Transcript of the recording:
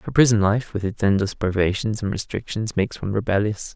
For prison life, with its endless privations and restrictions, makes one rebellious.